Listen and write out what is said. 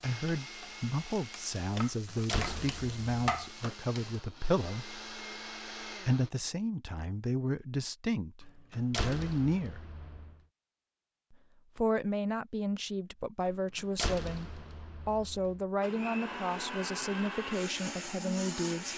I heard muffled sounds as though the speakers' mouths were covered with a pillow, and at the same time they were distinct and very near. For it may not be achieved but by virtuous living. Also, the writing on the cross was a signification of heavenly deeds,